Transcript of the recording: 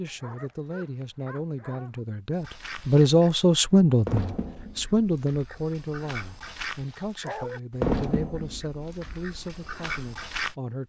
to show that the lady has not only got into their debt, but has also swindled them according to law, and consequently they have been able to set all the police of the continent on her